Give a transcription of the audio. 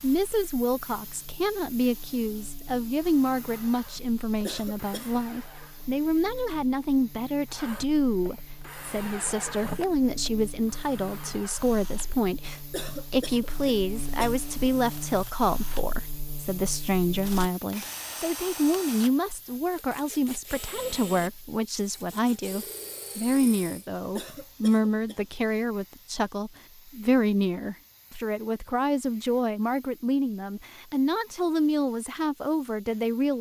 Mrs. Wilcox cannot be accused of giving Margaret much information about life. They were men who had nothing better to do, said his sister, feeling that she was entitled to score this point. If you please, I was to be left till called for, said the stranger mildly. So take warning, you must work or else you must pretend to work, which is what I do. Very near, though, murmured the carrier with a chuckle. Very near. After it with cries of joy, Margaret leading them, and not till the meal was half over did they realize